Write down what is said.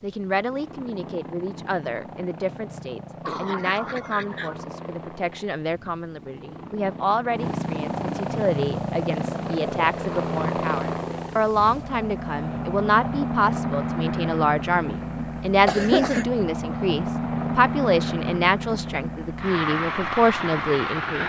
They can readily communicate with each other in the different states and unite their common forces for the protection of their common liberty. We have already experienced its utility against the attacks of a foreign power. For a long time to come, it will not be possible to maintain a large army, and as the means of doing this increase, the population and natural strength of the community will proportionably increase.